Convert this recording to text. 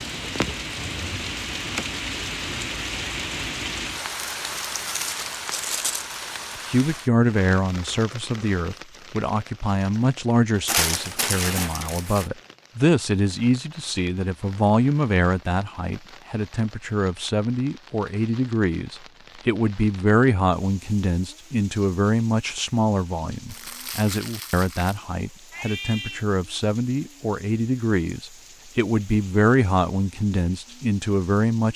Cubic yard of air on the surface of the Earth would occupy a much larger space if carried a mile above it. This, it is easy to see that if a volume of air at that height had a temperature of 70 or 80 degrees, it would be very hot when condensed into a very much smaller volume, as it air at that height had a temperature of 70 or 80 degrees, it would be very hot when condensed into a very much